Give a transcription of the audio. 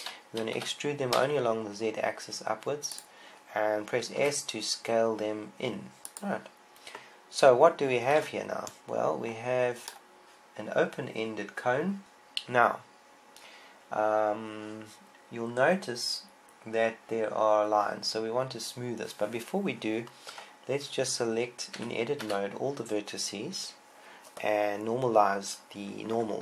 We're going to extrude them only along the z-axis upwards and press S to scale them in. Right. So what do we have here now? Well, we have an open-ended cone. Now, you'll notice that there are lines, so we want to smooth this. But before we do, let's just select in edit mode all the vertices and normalize the normal.